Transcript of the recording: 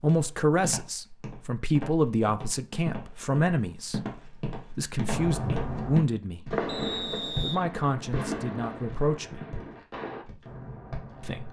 almost caresses, from people of the opposite camp, from enemies. This confused me, wounded me, but my conscience did not reproach me.